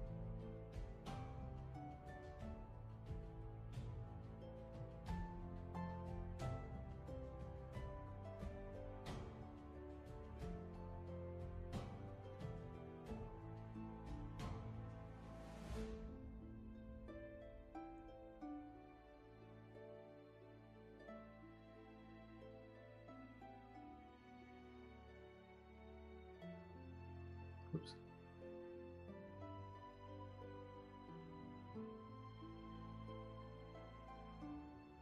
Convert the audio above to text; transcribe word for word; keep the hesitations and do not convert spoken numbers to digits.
Oops.